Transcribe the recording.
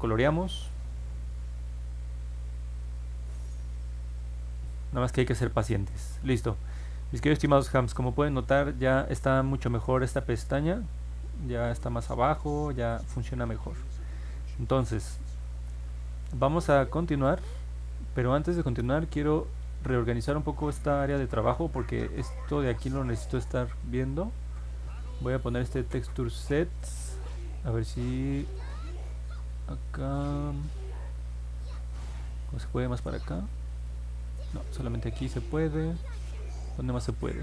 coloreamos. Nada más que hay que ser pacientes. Listo. Mis queridos estimados hams, como pueden notar, ya está mucho mejor esta pestaña. Ya está más abajo, ya funciona mejor. Entonces, vamos a continuar. Pero antes de continuar, quiero reorganizar un poco esta área de trabajo, porque esto de aquí lo necesito estar viendo. Voy a poner este texture sets. A ver si acá no se puede más para acá. No, solamente aquí se puede. ¿Dónde más se puede?